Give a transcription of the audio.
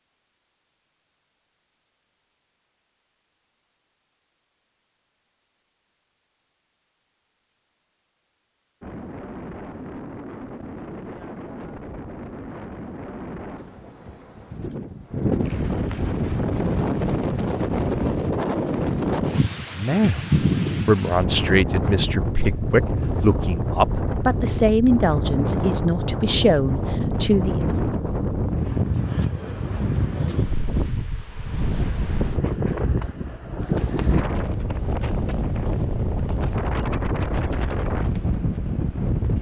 "Man," remonstrated Mr. Pickwick, looking up. "But the same indulgence is not to be shown to the